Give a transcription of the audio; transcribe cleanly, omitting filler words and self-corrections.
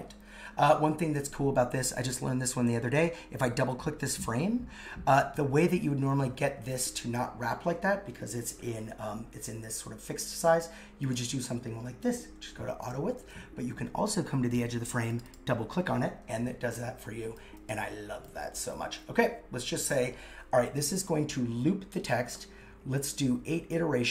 One thing that's cool about this, I just learned this one the other day. If I double click this frame, the way that you would normally get this to not wrap like that, because it's in this sort of fixed size, you would just do something like this. Just go to auto width, but you can also come to the edge of the frame, double click on it, and it does that for you. And I love that so much. Okay, let's just say, all right, this is going to loop the text. Let's do 8 iterations.